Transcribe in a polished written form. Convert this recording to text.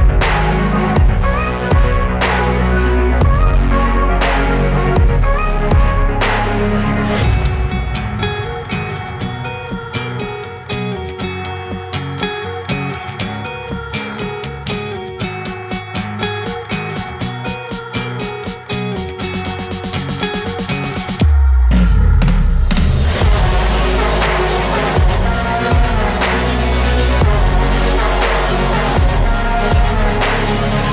(no speech)